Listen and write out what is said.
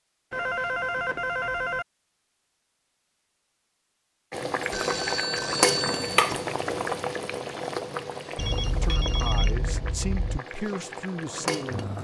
Eyes seemed to pierce through the ceiling.